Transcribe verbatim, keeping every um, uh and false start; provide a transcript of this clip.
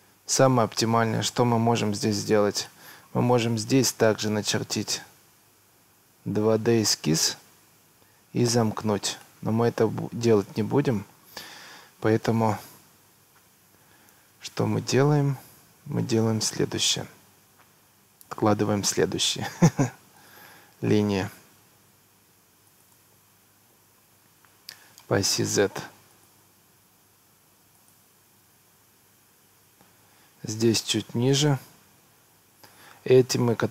Самое оптимальное, что мы можем здесь сделать? Мы можем здесь также начертить два дэ эскиз и замкнуть. Но мы это делать не будем. Поэтому что мы делаем? Мы делаем следующее. Откладываем следующие линии по оси Z. Здесь чуть ниже. Эти мы